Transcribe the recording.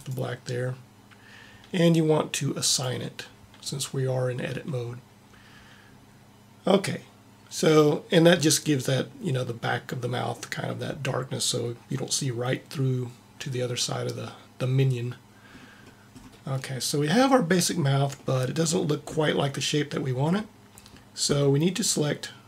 the black there. And you want to assign it since we are in edit mode. Okay, so, and that just gives that, you know, the back of the mouth kind of that darkness so you don't see right through to the other side of the minion. Okay, so we have our basic mouth, but it doesn't look quite like the shape that we want it. So we need to select